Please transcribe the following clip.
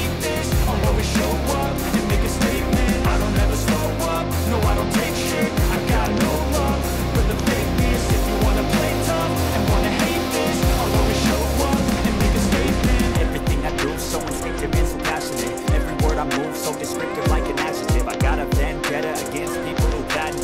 this, I'll always show up and make a statement. I don't ever slow up, no I don't take shit. I got no love for the fakeness. If you wanna play tough and wanna hate this, I'll always show up and make a statement. Everything I do so instinctive and so passionate. Every word I move so descriptive like an adjective. I got a vendetta against people who bad